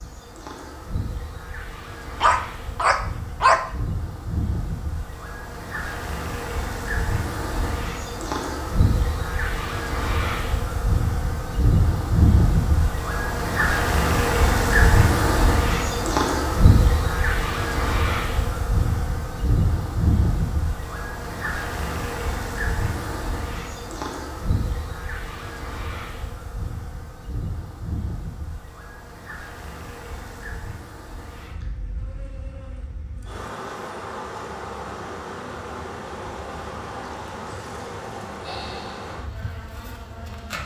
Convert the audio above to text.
(no speech)